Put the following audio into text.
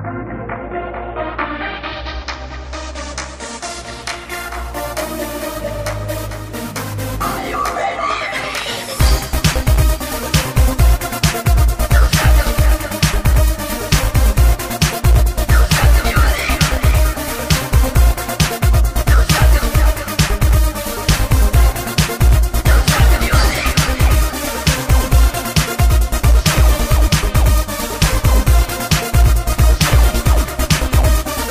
(no speech)